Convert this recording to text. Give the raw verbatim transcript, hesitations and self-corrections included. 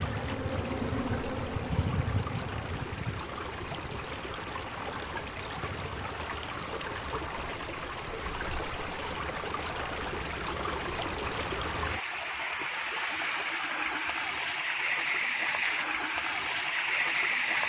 (no speech)